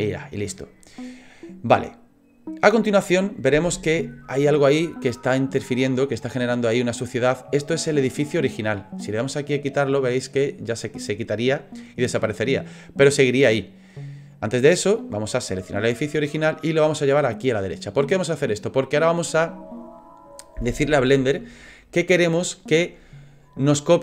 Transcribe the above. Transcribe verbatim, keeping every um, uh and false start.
Y ya, y listo. Vale. A continuación veremos que hay algo ahí que está interfiriendo, que está generando ahí una suciedad. Esto es el edificio original. Si le damos aquí a quitarlo, veréis que ya se, se quitaría y desaparecería, pero seguiría ahí. Antes de eso, vamos a seleccionar el edificio original y lo vamos a llevar aquí a la derecha. ¿Por qué vamos a hacer esto? Porque ahora vamos a decirle a Blender que queremos que nos copie